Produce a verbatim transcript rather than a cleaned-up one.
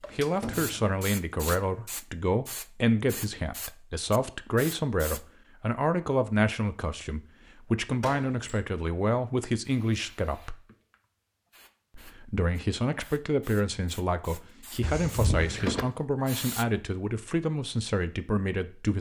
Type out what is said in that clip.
He left her suddenly in the corredor to go and get his hand, a soft grey sombrero, an article of national costume, which combined unexpectedly well with his English get-up. During his unexpected appearance in Sulaco, he had emphasized his uncompromising attitude with a freedom of sincerity permitted to his